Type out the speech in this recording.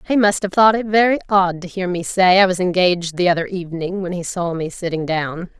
He must have thought it very odd to hear me say I was engaged the other evening when he saw me sitting down.